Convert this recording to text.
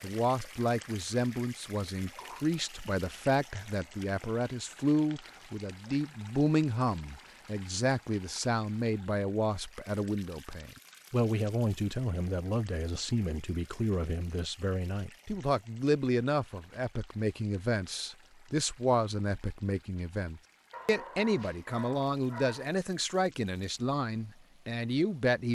The waft-like resemblance was increased by the fact that the apparatus flew with a deep booming hum, exactly the sound made by a wasp at a window pane. Well, we have only to tell him that Loveday is a seaman to be clear of him this very night. People talk glibly enough of epoch-making events. This was an epoch-making event. Get anybody come along who does anything striking in this line, and you bet he